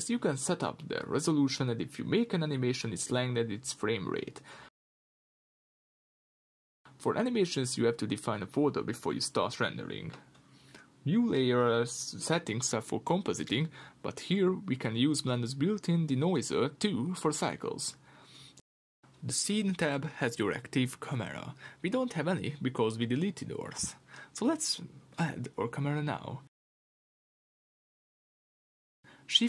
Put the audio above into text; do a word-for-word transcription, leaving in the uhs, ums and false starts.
You can set up the resolution, and if you make an animation, its length and its frame rate. For animations, you have to define a folder before you start rendering. New layer settings are for compositing, but here we can use Blender's built-in denoiser too for cycles. The Scene tab has your active camera. We don't have any because we deleted ours. So let's add our camera now. Shift